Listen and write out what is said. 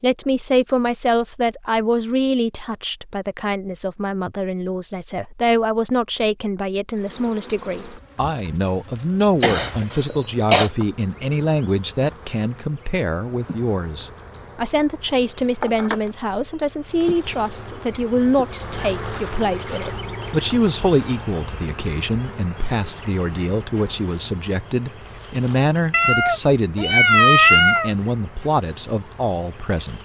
Let me say for myself that I was really touched by the kindness of my mother-in-law's letter, though I was not shaken by it in the smallest degree. I know of no work on physical geography in any language that can compare with yours. I sent the chase to Mr. Benjamin's house, and I sincerely trust that you will not take your place in it. But she was fully equal to the occasion and passed the ordeal to which she was subjected in a manner that excited the admiration and won the plaudits of all present.